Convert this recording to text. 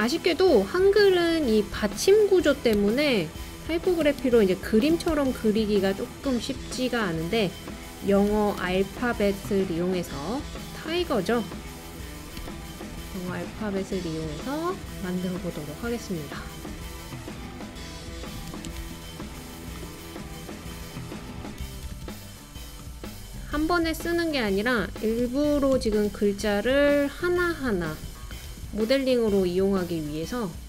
아쉽게도 한글은 이 받침 구조 때문에 타이포그래피로 이제 그림처럼 그리기가 조금 쉽지가 않은데 영어 알파벳을 이용해서 타이거죠. 영어 알파벳을 이용해서 만들어 보도록 하겠습니다. 한 번에 쓰는 게 아니라 일부러 지금 글자를 하나하나 모델링으로 이용하기 위해서